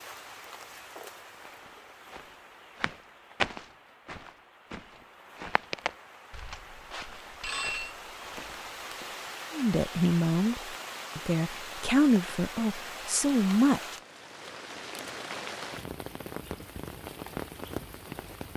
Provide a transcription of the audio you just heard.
It, he moaned. There counted for, oh, so much.